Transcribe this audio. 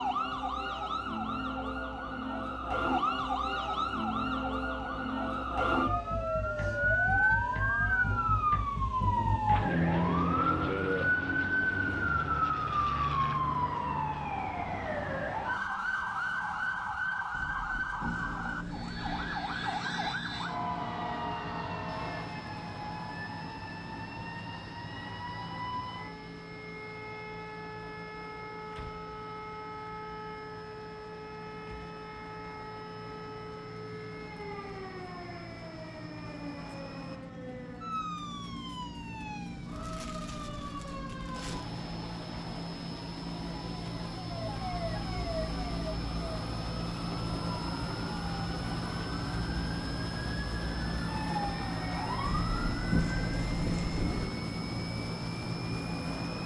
(no speech)